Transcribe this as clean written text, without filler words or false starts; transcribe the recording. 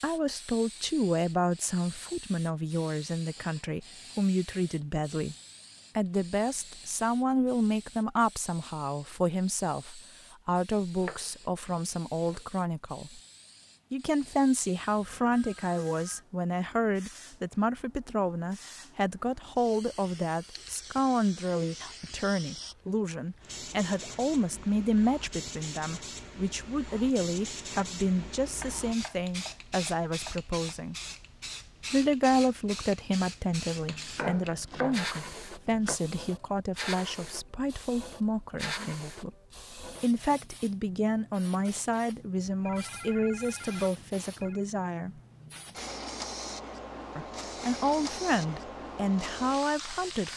I was told too about some footman of yours in the country whom you treated badly. At the best, someone will make them up somehow, for himself, out of books or from some old chronicle. You can fancy how frantic I was when I heard that Marfa Petrovna had got hold of that scoundrelly attorney, Luzhin, and had almost made a match between them, which would really have been just the same thing as I was proposing. Svidrigailov looked at him attentively, and Raskolnikov fancied he caught a flash of spiteful mockery in that look. In fact, it began on my side with a most irresistible physical desire. An old friend, and how I've hunted